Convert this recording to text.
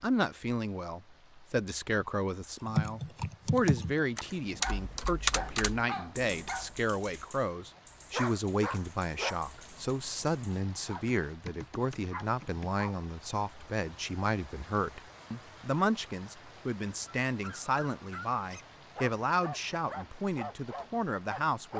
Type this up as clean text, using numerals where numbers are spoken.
"I'm not feeling well," said the Scarecrow with a smile, "for it is very tedious being perched up here night and day to scare away crows." She was awakened by a shock, so sudden and severe that if Dorothy had not been lying on the soft bed she might have been hurt. The Munchkins, who had been standing silently by, gave a loud shout and pointed to the corner of the house